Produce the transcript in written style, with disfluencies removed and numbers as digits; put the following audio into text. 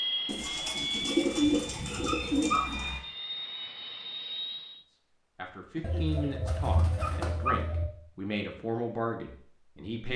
After 15 minutes talk and a drink, we made a formal bargain, and he paid